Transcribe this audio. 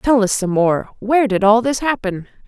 Tell us some more. Where did all this happen?